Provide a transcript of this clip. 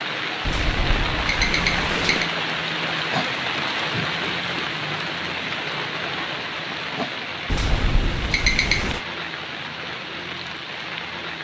(no speech)